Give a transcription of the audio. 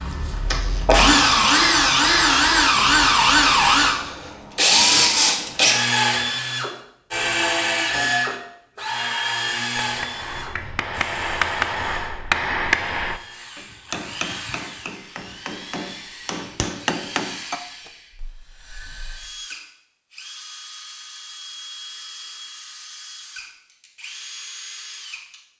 (no speech)